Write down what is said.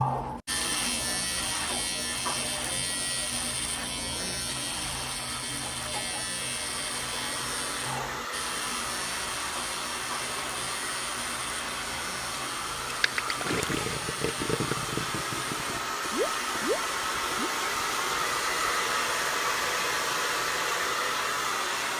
(no speech)